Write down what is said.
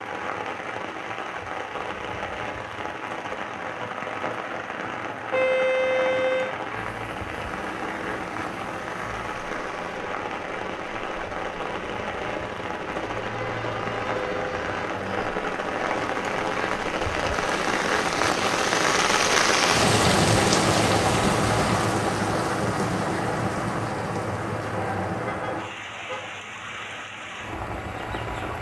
(no speech)